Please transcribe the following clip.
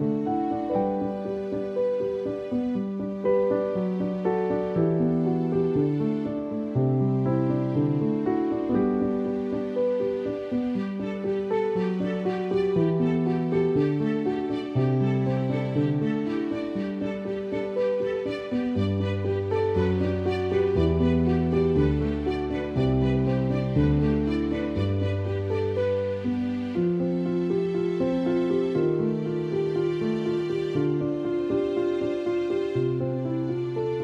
(no speech)